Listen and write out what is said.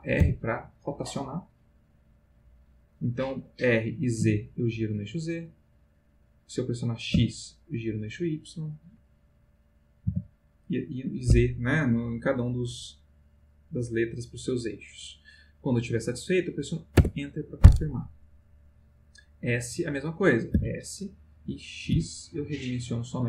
R para rotacionar. Então, R e Z eu giro no eixo Z. Se eu pressionar X, eu giro no eixo Y. E Z, né, em cada um das letras para os seus eixos. Quando eu estiver satisfeito, eu pressiono Enter para confirmar. S, a mesma coisa. S e X eu redimensiono somente